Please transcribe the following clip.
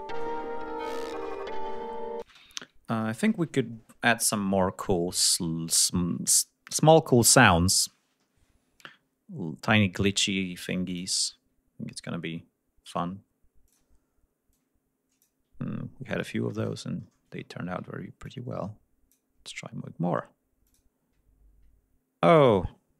I think we could add some more cool, small cool sounds. Little tiny glitchy thingies. I think it's gonna be fun. We had a few of those and they turned out pretty well. Let's try more. Oh,